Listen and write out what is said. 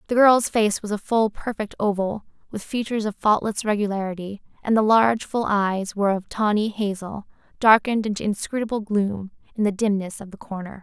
The girl's face was a full, perfect oval, with features of faultless regularity, and the large, full eyes were of tawny hazel, darkened into inscrutable gloom in the dimness of the corner.